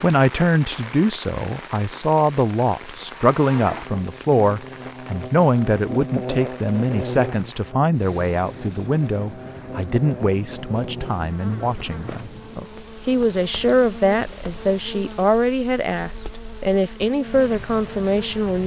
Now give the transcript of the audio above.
When I turned to do so, I saw the lot struggling up from the floor, and knowing that it wouldn't take them many seconds to find their way out through the window, I didn't waste much time in watching them. He was as sure of that as though she already had asked, and if any further confirmation were